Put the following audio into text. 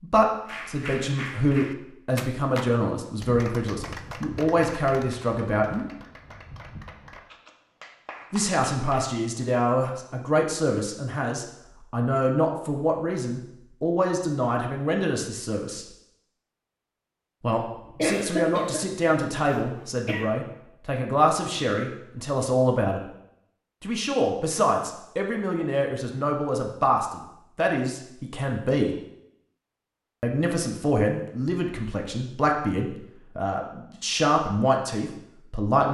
But, said Beecham, who has become a journalist, was very incredulous, you always carry this drug about you? This house in past years did ours a great service and has, I know not for what reason, always denied having rendered us this service. Well, since we are not to sit down to table, said Debray, take a glass of sherry and tell us all about it. To be sure, besides, every millionaire is as noble as a bastard. That is, he can be. Magnificent forehead, livid complexion, black beard, sharp and white teeth, polite